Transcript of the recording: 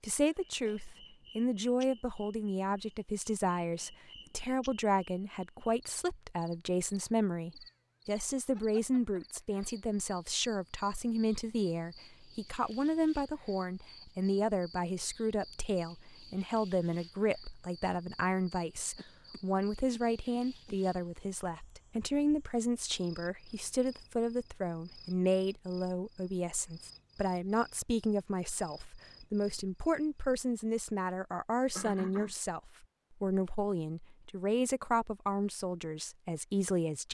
To say the truth, in the joy of beholding the object of his desires, the terrible dragon had quite slipped out of Jason's memory. Just as the brazen brutes fancied themselves sure of tossing him into the air, he caught one of them by the horn and the other by his screwed-up tail, and held them in a grip like that of an iron vice, one with his right hand, the other with his left. Entering the presence chamber, he stood at the foot of the throne and made a low obeisance. But I am not speaking of myself. The most important persons in this matter are our son and yourself, or Napoleon, to raise a crop of armed soldiers as easily as